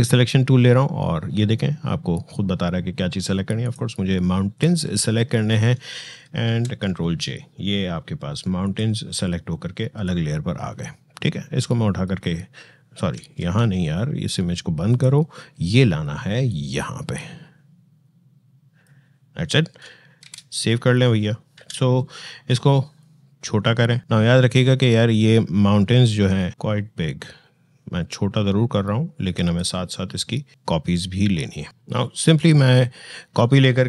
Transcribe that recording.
Selection tool ले रहा हूँ और ये देखें आपको खुद बता रहा है कि क्या चीज़ सेलेक्ट करनी है। ऑफकोर्स मुझे माउंटेन्स सेलेक्ट करने हैं एंड कंट्रोल J, ये आपके पास माउंटेन्स सेलेक्ट होकर के अलग लेयर पर आ गए। ठीक है, इसको मैं उठा करके, सॉरी यहाँ नहीं यार, इस इमेज को बंद करो, ये लाना है यहाँ पे। दैट्स इट, सेव कर लें भैया। सो इसको छोटा करें ना, याद रखिएगा कि यार ये माउंटेन्स जो हैं क्वाइट बिग, मैं छोटा ज़रूर कर रहा हूँ लेकिन हमें साथ साथ इसकी कॉपीज़ भी लेनी है। नाउ सिंपली मैं कॉपी लेकर